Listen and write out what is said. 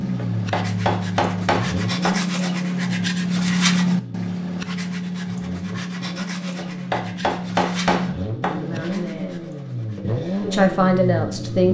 Which I find announced things